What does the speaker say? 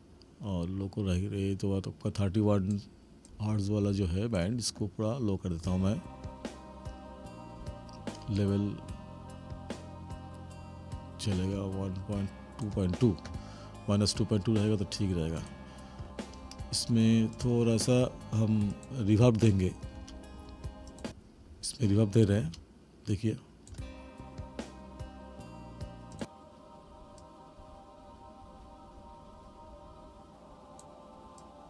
और लो को रहे तो बात आपका 31 हर्ट्ज वाला जो है बैंड, इसको पूरा लो कर देता हूँ मैं। लेवल चलेगा 1.2.2 -2.2 रहेगा तो ठीक रहेगा। इसमें थोड़ा सा हम रिवर्ब देंगे, इसमें रिवर्ब दे रहे हैं, देखिए